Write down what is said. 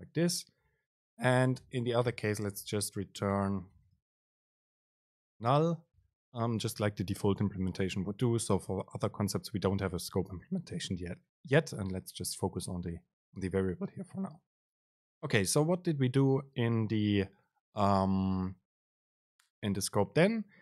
like this. And in the other case, let's just return null, just like the default implementation would do. So for other concepts, we don't have a scope implementation yet, and let's just focus on the variable here for now. Okay, so what did we do in the scope then?